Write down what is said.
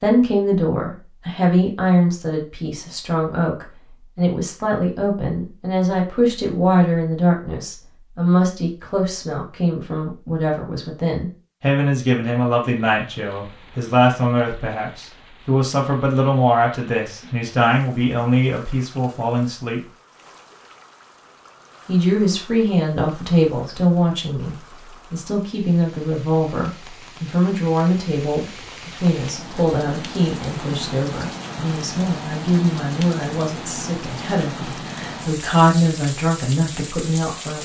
Then came the door, a heavy, iron-studded piece of strong oak, and it was slightly open, and as I pushed it wider in the darkness, a musty, close smell came from whatever was within. Heaven has given him a lovely night, Jill. His last on earth, perhaps. He will suffer but little more after this, and his dying will be only a peaceful falling sleep. He drew his free hand off the table, still watching me, and still keeping up the revolver, and from a drawer on the table between us pulled out a key and pushed it over. And this morning I give you my word I wasn't sick ahead of me. The cogniz are drunk enough to put me out for a